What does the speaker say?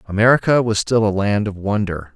America was still a land of wonder.